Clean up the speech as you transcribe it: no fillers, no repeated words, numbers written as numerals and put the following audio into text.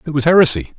It was heresy.